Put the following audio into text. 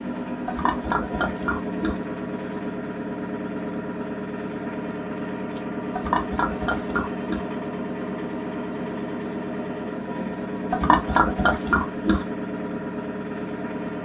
(no speech)